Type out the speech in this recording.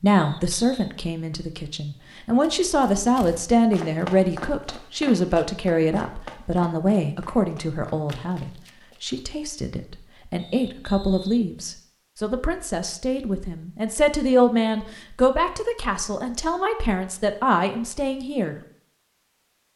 Now the servant came into the kitchen, and when she saw the salad standing there ready cooked, she was about to carry it up, but on the way, according to her old habit, she tasted it and ate a couple of leaves. So the princess stayed with him and said to the old man, "Go back to the castle and tell my parents that I am staying here."